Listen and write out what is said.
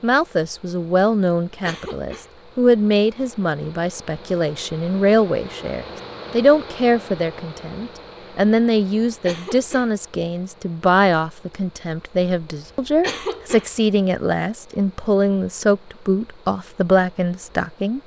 Malthus was a well-known capitalist who had made his money by speculation in railway shares. They don't care for their contempt, and then they use their dishonest gains to buy off the contempt they have deserved, succeeding at last in pulling the soaked boot off the blackened stocking.